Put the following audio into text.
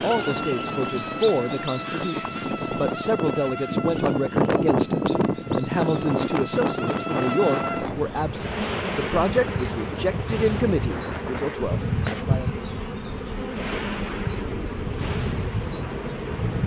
All the states voted for the Constitution, but several delegates went on record against it, and Hamilton's 2 associates from New York were absent. The project was rejected in committee, April 12th.